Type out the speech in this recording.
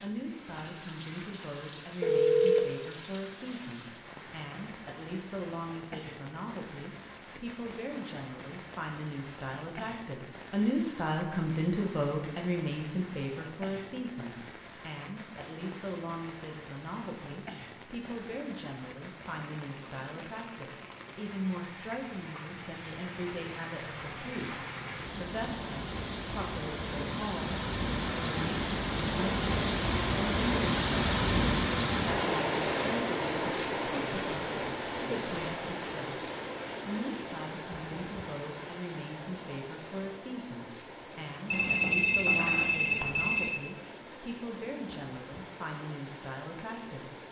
A new style comes into vogue and remains in favor for a season, and, at least so long as it is a novelty, people very generally find the new style attractive. A new style comes into vogue and remains in favor for a season, and, at least so long as it is a novelty, people very generally find the new style attractive. Even more strikingly than the everyday habit of the frieze, the vestments, properly so called, ornate, elaborate, or beautiful, that is extravagant, effortless, to the point of distress. A new style comes into vogue and remains in favor for a season, and, at least so long as it is a novelty, people very generally find the new style attractive.